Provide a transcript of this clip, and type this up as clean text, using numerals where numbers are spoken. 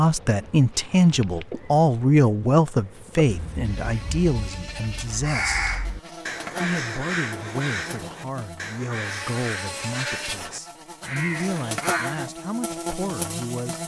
lost that intangible, all-real wealth of faith and idealism and zest. He had bartered it away for the hard, yellow gold of the marketplace, and he realized at last how much poorer he was